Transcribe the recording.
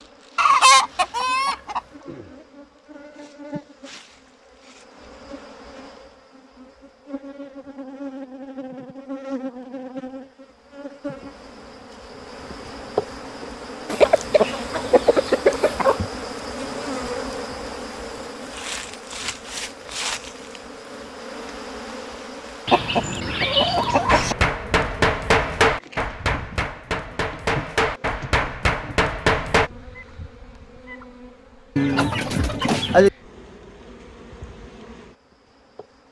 (no speech)